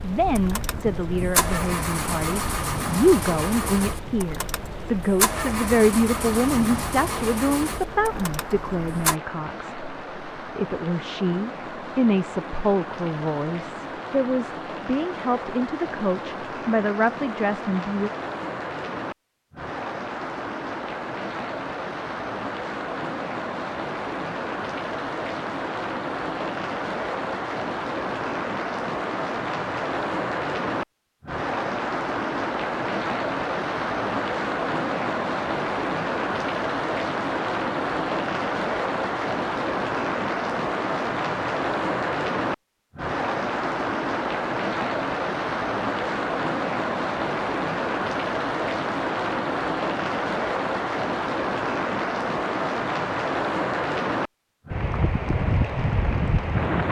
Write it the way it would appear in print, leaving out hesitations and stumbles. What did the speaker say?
Then, said the leader of the husband party, you go and bring it here. The ghost of the very beautiful woman whose statue adorns the fountain, declared Mary Cox. If it were she, in a sepulchral voice, that was being helped into the coach by the roughly dressed and beautiful